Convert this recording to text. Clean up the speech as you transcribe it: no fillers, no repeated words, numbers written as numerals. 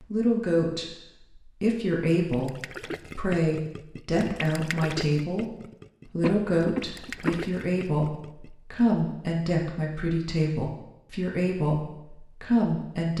Little goat, if you're able, pray, deck out my table. Little goat, if you're able, come and deck my pretty table. If you're able, come and